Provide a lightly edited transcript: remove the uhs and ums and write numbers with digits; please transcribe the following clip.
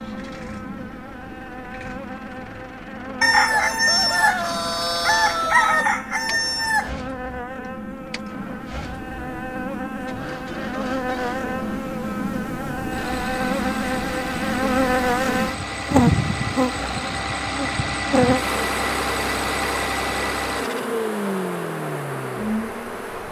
(no speech)